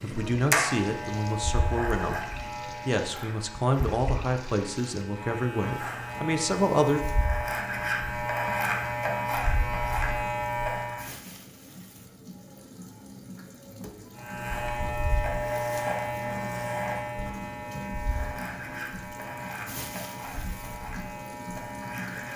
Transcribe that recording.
If we do not see it, then we must circle around. Yes, we must climb to all the high places and look every way. I mean, several other...